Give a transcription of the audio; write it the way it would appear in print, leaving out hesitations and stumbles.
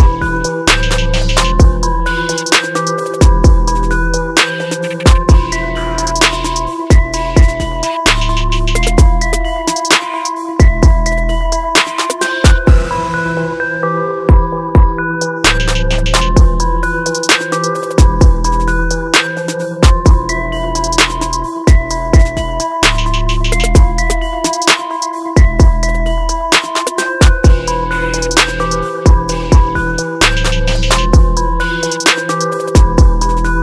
(no speech)